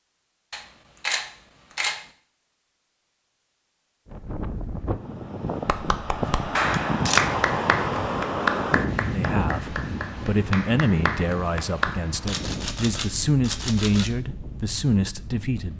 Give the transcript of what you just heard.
They have. But if an enemy dare rise up against it, it is the soonest endangered, the soonest defeated.